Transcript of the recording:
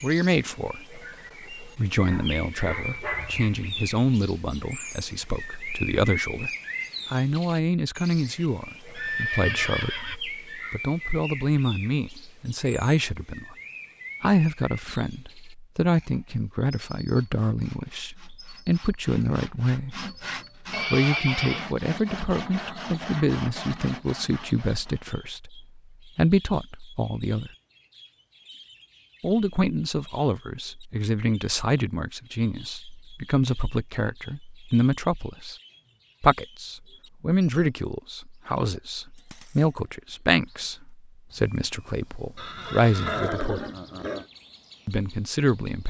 What are you made for?" rejoined the male traveller, changing his own little bundle, as he spoke, to the other shoulder. "I know I ain't as cunning as you are," replied Charlotte, "but don't put all the blame on me, and say I should have been lucky. I have got a friend that I think can gratify your darling wish, and put you in the right way, where you can take whatever department of the business you think will suit you best at first, and be taught all the others." Old acquaintance of Oliver's, exhibiting decided marks of genius, becomes a public character in the metropolis. "Pockets, women's ridicules, houses, mail coaches, banks," said Mr. Claypole, rising with the porter, who had been considerably impatient.